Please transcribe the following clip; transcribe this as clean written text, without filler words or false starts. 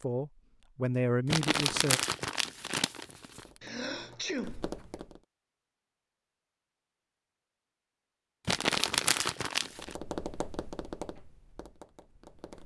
for when they are immediately searched.